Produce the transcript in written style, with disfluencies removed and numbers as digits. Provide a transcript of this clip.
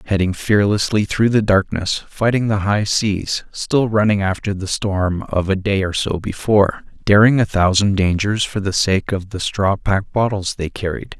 heading fearlessly through the darkness, fighting the high seas, still running after the storm of a day or so before, daring 1,000 dangers for the sake of the straw-packed bottles they carried.